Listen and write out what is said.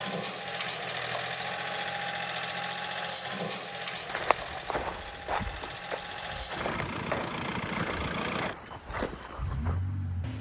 (no speech)